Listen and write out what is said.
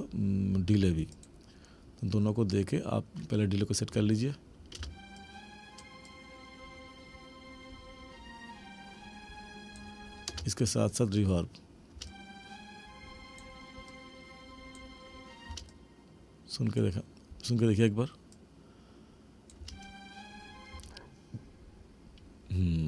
Delay भी, तो दोनों को देके आप पहले डिले को सेट कर लीजिए। इसके साथ साथ रिवर्ब, सुन के देखिए एक बार।